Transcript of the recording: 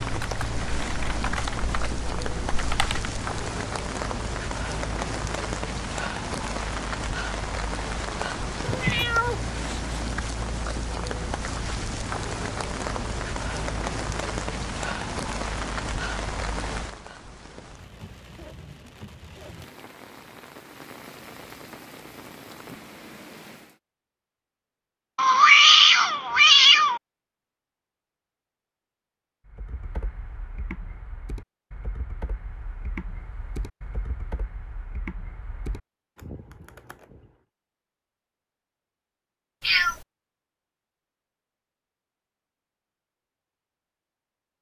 (no speech)